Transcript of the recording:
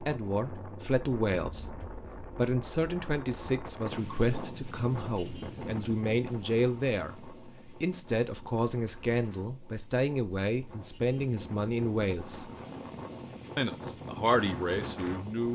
Edward fled to Wales, but in 1326 was requested to come home, and remained in jail there, instead of causing a scandal by staying away and spending his money in Wales. A hardy race who knew